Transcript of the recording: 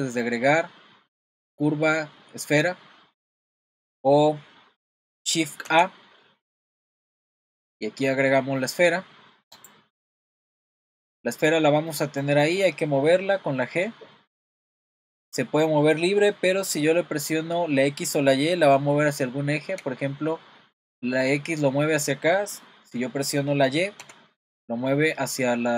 de agregar curva esfera o Shift A y aquí agregamos la esfera. La esfera la vamos a tener ahí, hay que moverla con la G. Se puede mover libre, pero si yo le presiono la X o la Y, la va a mover hacia algún eje. Por ejemplo, la X lo mueve hacia acá. Si yo presiono la Y, lo mueve hacia la